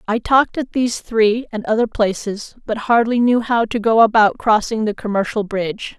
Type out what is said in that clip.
I talked at these 3 and other places, but hardly knew how to go about crossing the commercial bridge.